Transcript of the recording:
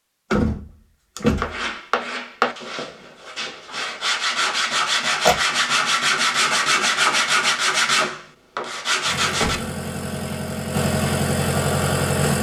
(no speech)